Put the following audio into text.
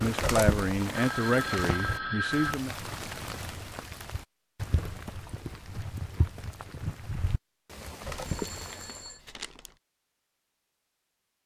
Miss Clavering at the rectory received a